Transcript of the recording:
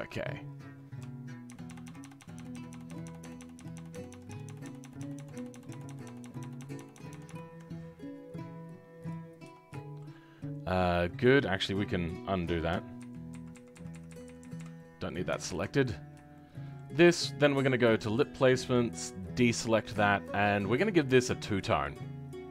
Okay. Good. Actually, we can undo that. Don't need that selected. This, then we're going to go to lip placements, deselect that, and we're going to give this a two-tone.